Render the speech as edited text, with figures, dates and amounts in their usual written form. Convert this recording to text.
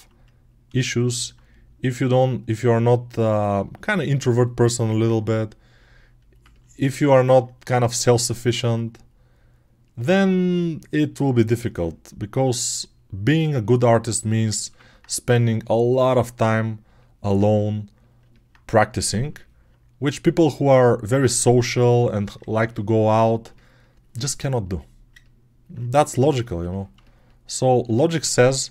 issues. If you are not kind of introvert person a little bit, if you are not kind of self-sufficient, then it will be difficult, because being a good artist means spending a lot of time alone practicing, which people who are very social and like to go out just cannot do. That's logical, you know. So logic says